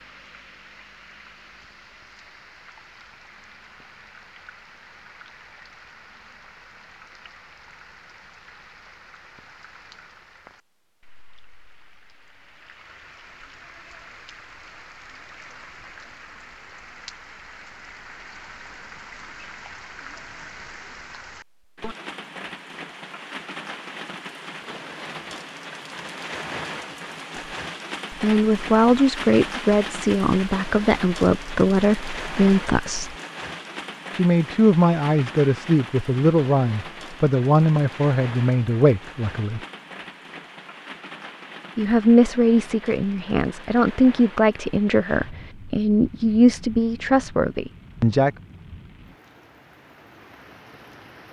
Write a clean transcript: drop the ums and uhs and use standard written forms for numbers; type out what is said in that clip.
And with Wilder's great red seal on the back of the envelope, the letter ran thus. She made 2 of my eyes go to sleep with a little rhyme, but the one in my forehead remained awake, luckily. You have Miss Rady's secret in your hands. I don't think you'd like to injure her, and you used to be trustworthy. And Jack